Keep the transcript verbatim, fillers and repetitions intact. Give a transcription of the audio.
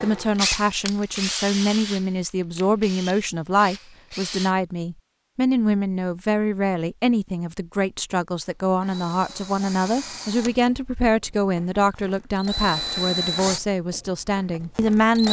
The maternal passion, which in so many women is the absorbing emotion of life, was denied me. Men and women know very rarely anything of the great struggles that go on in the hearts of one another. As we began to prepare to go in, the doctor looked down the path to where the divorcee was still standing. The man